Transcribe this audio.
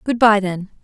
Goodbye then.